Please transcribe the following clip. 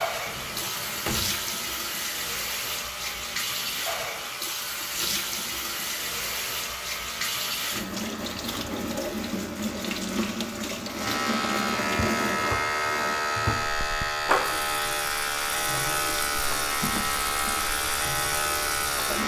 (no speech)